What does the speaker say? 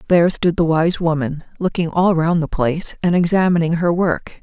There stood the wise woman, looking all round the place and examining her work.